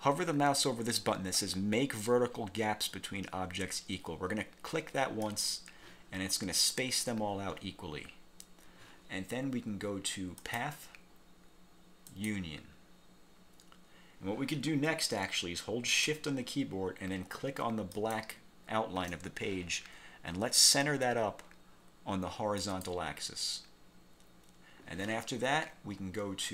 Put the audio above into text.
hover the mouse over this button that says make vertical gaps between objects equal. We're going to click that once, and it's going to space them all out equally. And then we can go to Path, Union. And what we can do next actually is hold Shift on the keyboard and then click on the black outline of the page, and let's center that up on the horizontal axis. And then after that, we can go to